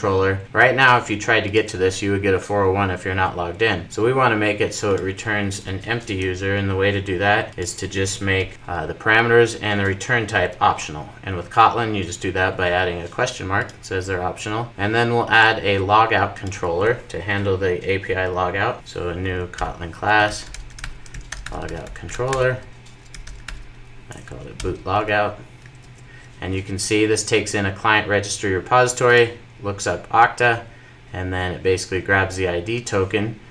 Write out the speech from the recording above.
controller. Right now, if you tried to get to this, you would get a 401 if you're not logged in. So we want to make it so it returns an empty user, and the way to do that is to just make the parameters and the return type optional. And with Kotlin, you just do that by adding a question mark that says they're optional. And then we'll add a logout controller to handle the API logout. So a new Kotlin class, logout controller. I called it boot logout. And you can see this takes in a client registry repository, looks up Okta, and then it basically grabs the ID token